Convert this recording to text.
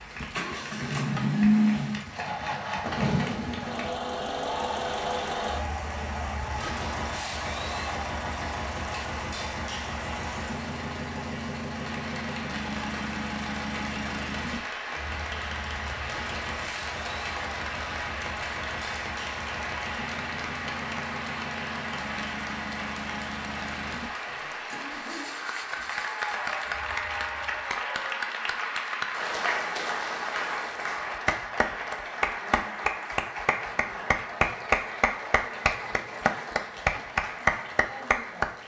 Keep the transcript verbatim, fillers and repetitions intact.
(no speech)